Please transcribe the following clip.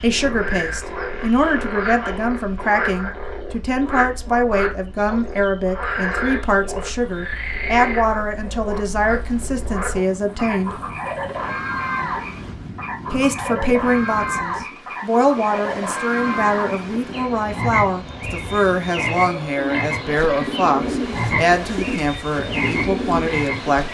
A sugar paste. In order to prevent the gum from cracking, to 10 parts by weight of gum arabic and 3 parts of sugar, add water until the desired consistency is obtained. Paste for papering boxes. Boil water and stir in batter of wheat or rye flour. If the fur has long hair as bear or fox, add to the camphor an equal quantity of black